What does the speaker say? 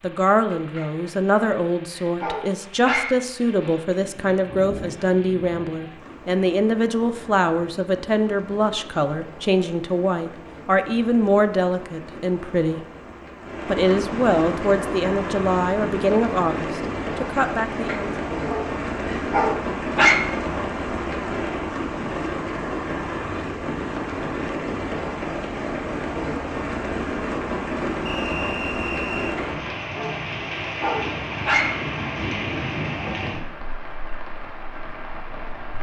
The garland rose, another old sort, is just as suitable for this kind of growth as Dundee Rambler, and the individual flowers of a tender blush color, changing to white, are even more delicate and pretty. But it is well, towards the end of July or beginning of August, to cut back the ends.